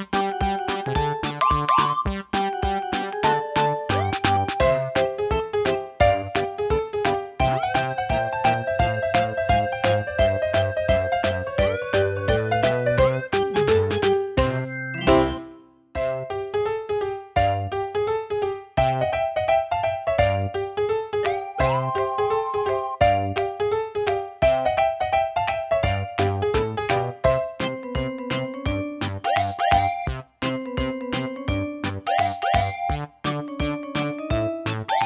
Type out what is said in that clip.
(no speech)